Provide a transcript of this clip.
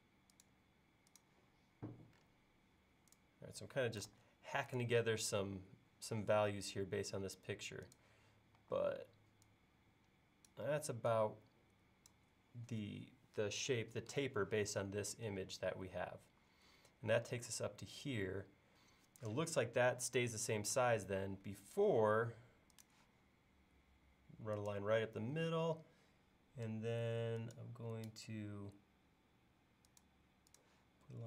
All right, so I'm kind of just hacking together some values here based on this picture, but that's about the shape, the taper based on this image that we have. And that takes us up to here. It looks like that stays the same size then before. Run a line right up the middle, and then I'm going to